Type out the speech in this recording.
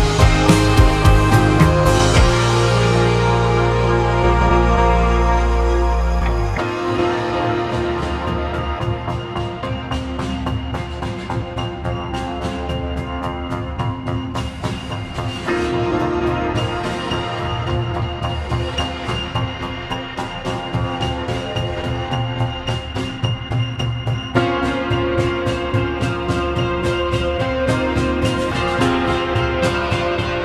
(no speech)